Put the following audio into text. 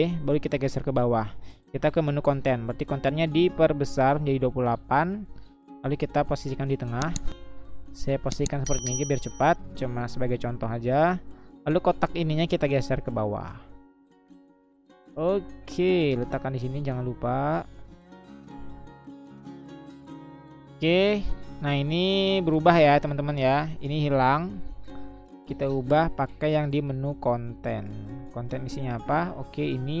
baru kita geser ke bawah. Kita ke menu konten, berarti kontennya diperbesar menjadi 28. Lalu kita posisikan di tengah. Saya posisikan seperti ini biar cepat, cuma sebagai contoh aja. Lalu kotak ininya kita geser ke bawah. Oke, letakkan di sini jangan lupa. Oke, nah ini berubah ya teman-teman ya. Ini hilang. Kita ubah pakai yang di menu konten. Konten isinya apa? Oke, ini